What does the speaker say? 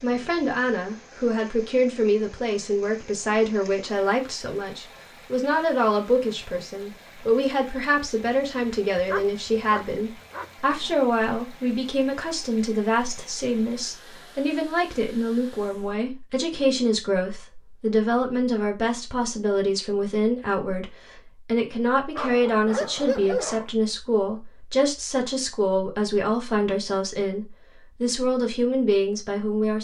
My friend Anna, who had procured for me the place and work beside her which I liked so much, was not at all a bookish person, but we had perhaps a better time together than if she had been. After a while, we became accustomed to the vast sameness, and even liked it in a lukewarm way. Education is growth, the development of our best possibilities from within outward, and it cannot be carried on as it should be except in a school, just such a school as we all find ourselves in, this world of human beings by whom we are